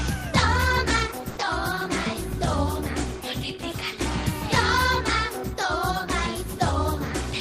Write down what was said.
(no speech)